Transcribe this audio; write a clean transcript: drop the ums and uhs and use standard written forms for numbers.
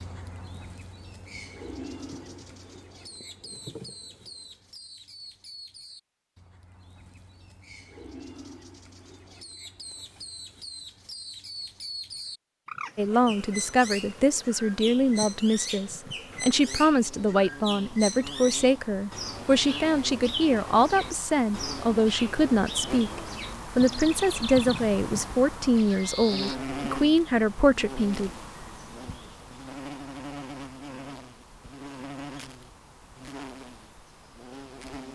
They longed to discover that this was her dearly loved mistress, and she promised the white fawn never to forsake her, for she found she could hear all that was said, although she could not speak. When the Princess Désirée was 14 years old, the queen had her portrait painted.